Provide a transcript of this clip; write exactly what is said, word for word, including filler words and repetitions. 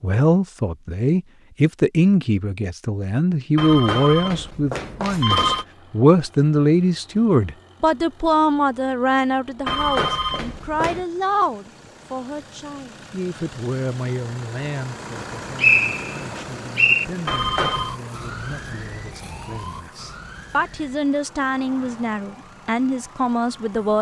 Well, thought they, if the innkeeper gets the land, he will worry us with fines, worse than the lady's steward. But the poor mother ran out of the house and cried aloud for her child. If it were my own land, thought the family, I should be independent, and there would not be all this cleanliness. But his understanding was narrow, and his commerce with the world